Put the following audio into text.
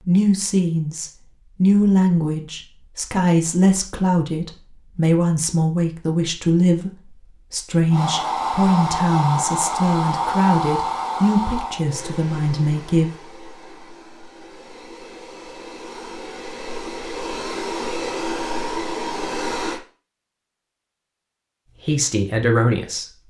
New scenes, new language, skies less clouded may once more wake the wish to live. Strange, foreign towns astir and crowded, new pictures to the mind may give. Hasty and erroneous.